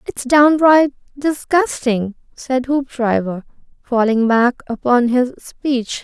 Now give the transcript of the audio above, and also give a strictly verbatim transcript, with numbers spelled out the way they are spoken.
"It's downright disgusting," said Hoopdriver, falling back upon his speech.